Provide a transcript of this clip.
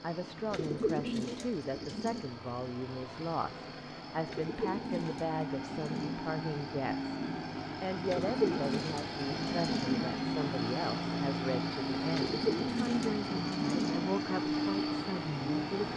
I've a strong impression, too, that the second volume is lost, has been packed in the bag of some departing guest, and yet everybody has the impression that somebody else has read to the end. Time goes on. I woke up quite suddenly.